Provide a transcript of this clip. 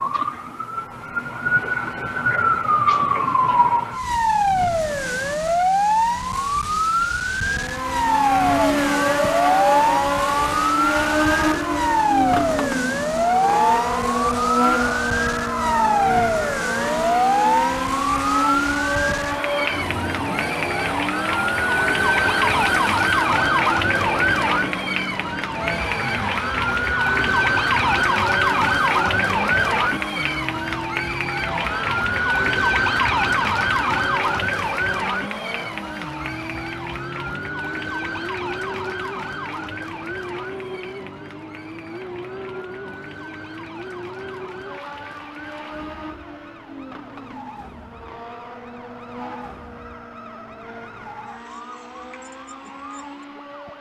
(no speech)